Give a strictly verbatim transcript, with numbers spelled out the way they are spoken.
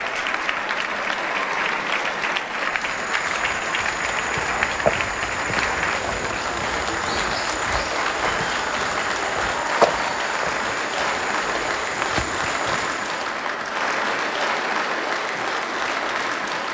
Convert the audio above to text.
(no speech)